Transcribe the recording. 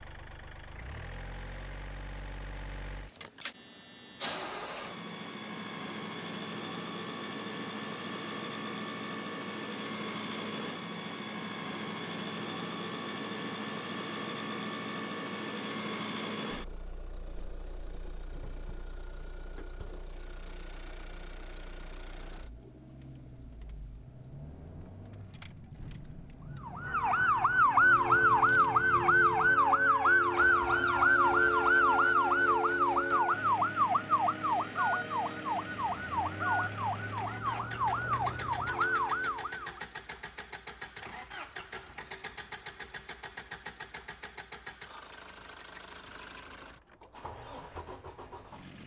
(no speech)